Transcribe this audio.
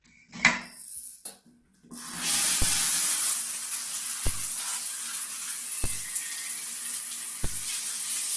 (no speech)